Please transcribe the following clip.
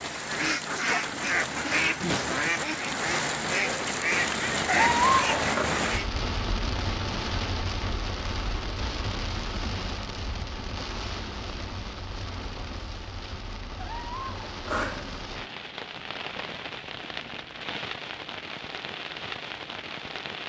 (no speech)